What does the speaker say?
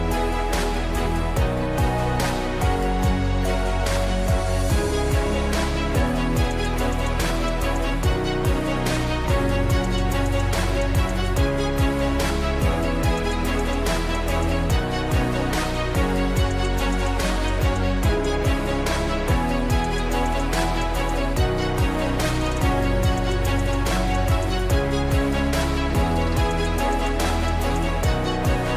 (no speech)